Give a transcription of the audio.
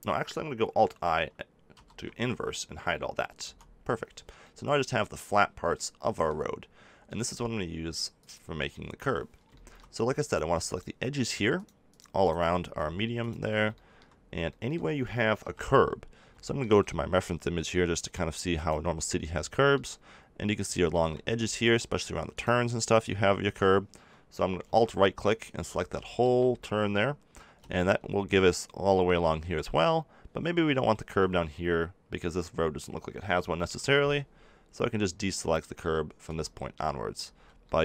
No, actually, I'm going to go Alt-I to inverse and hide all that. Perfect. So now I just have the flat parts of our road. And this is what I'm going to use for making the curb. So like I said, I want to select the edges here, all around our medium there. And anywhere you have a curb. So I'm going to go to my reference image here just to kind of see how a normal city has curbs. And you can see along the edges here, especially around the turns and stuff, you have your curb. So I'm going to Alt right click and select that whole turn there. And that will give us all the way along here as well. But maybe we don't want the curb down here because this road doesn't look like it has one necessarily. So I can just deselect the curb from this point onwards.